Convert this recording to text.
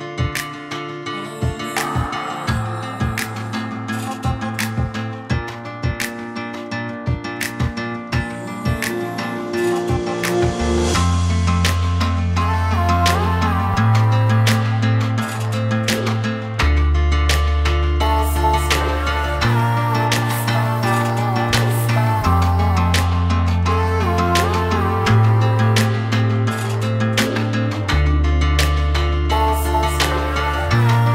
(no speech)